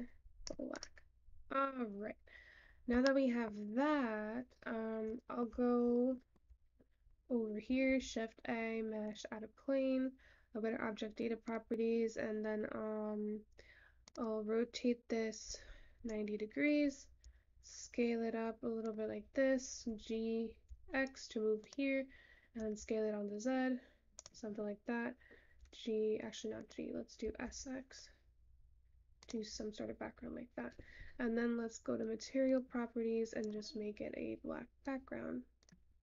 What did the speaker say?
black. All right. Now that we have that, I'll go over here, Shift A, mesh, add a plane. I'll go to object data properties, and then I'll rotate this 90 degrees, scale it up a little bit like this, GX to move here, and then scale it onto Z, something like that. Actually not G, let's do SX. Do some sort of background like that. And then let's go to material properties and just make it a black background.